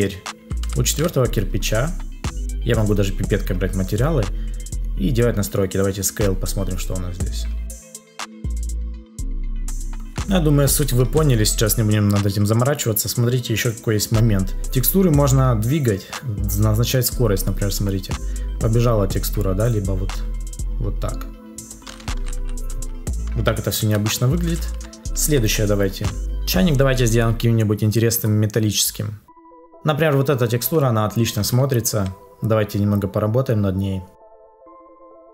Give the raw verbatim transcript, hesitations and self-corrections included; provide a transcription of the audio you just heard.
У четвертого кирпича я могу даже пипеткой брать материалы и делать настройки. Давайте scale посмотрим, что у нас здесь. Я думаю, суть вы поняли, сейчас не будем над этим заморачиваться. Смотрите, еще какой есть момент. Текстуры можно двигать, назначать скорость, например, смотрите. Побежала текстура, да, либо вот, вот так. Вот так это все необычно выглядит. Следующее давайте. Чайник давайте сделаем каким-нибудь интересным металлическим. Например, вот эта текстура, она отлично смотрится. Давайте немного поработаем над ней.